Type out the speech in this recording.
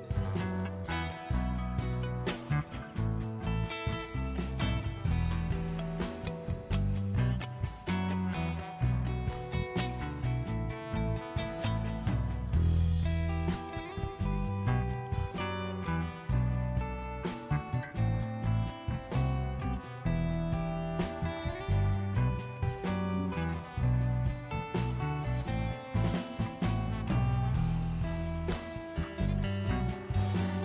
(no speech)